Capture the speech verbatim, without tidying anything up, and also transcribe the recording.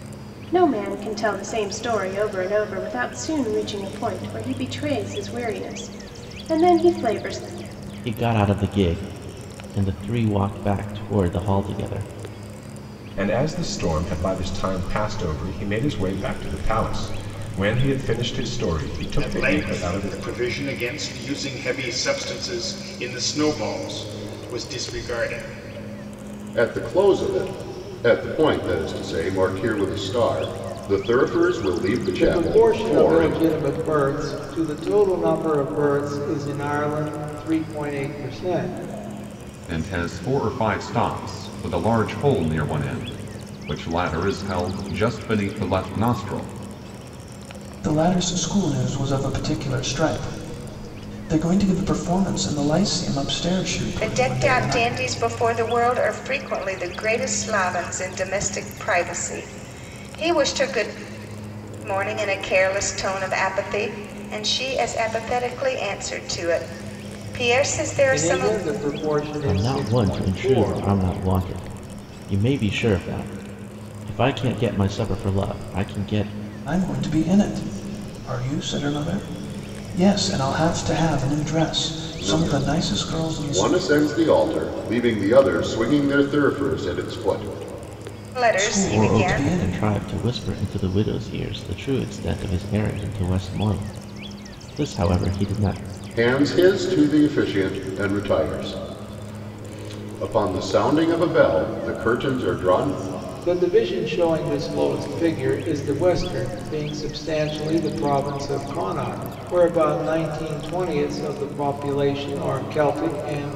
No man can tell the same story over and over without soon reaching a point where he betrays his weariness, and then he flavors them. He got out of the gig, and the three walked back toward the hall together. And as the storm had by this time passed over, he made his way back to the palace. When he had finished his story, he took At the anchor out of the provision against using heavy substances in the snowballs was disregarded. At the close of it, at the point, that is to say, marked here with a star, the Thurifers will leave the chapel. The proportion of illegitimate births to the total number of births is in Ireland three point eight percent. And has four or five stops, with a large hole near one end, which latter is held just beneath the left nostril. The latter's school news was of a particular stripe. They're going to give a performance in the Lyceum upstairs, shoot. The decked-out dandies before the world are frequently the greatest Slavens in domestic privacy. He wished her good morning in a careless tone of apathy, and she as apathetically answered to it. Pierre says there are some of... I'm not one to intrude where I'm not wanted. You may be sure of that. If I can't get my supper for love, I can get it. I'm going to be in it. Are you? Said her mother. Yes, and I'll have to have a new dress. Some of the nicest girls in the One ascends the altar, leaving the others swinging their Thurifers at its foot. Letters, he began. and tried to whisper into the widow's ears the true extent of his errand into Westmoreland. This, however, he did not. Hands his to the officiant and retires. Upon the sounding of a bell, the curtains are drawn. The division showing this lowest figure is the western, being substantially the province of Connaught, where about nineteen twentieths of the population are Celtic and